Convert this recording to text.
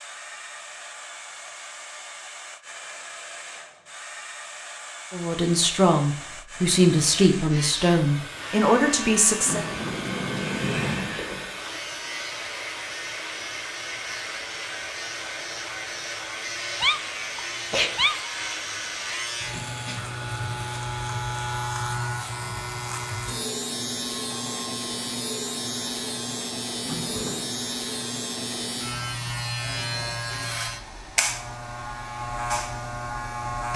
Forward and strong, who seemed asleep on the stone. In order to be successful.